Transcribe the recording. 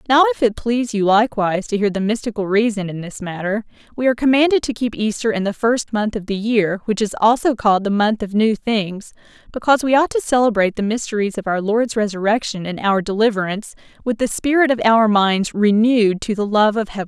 Now if it please you likewise to hear the mystical reason in this matter, we are commanded to keep Easter in the first month of the year, which is also called the month of new things, because we ought to celebrate the mysteries of our Lord's resurrection and our deliverance with the spirit of our minds renewed to the love of heaven.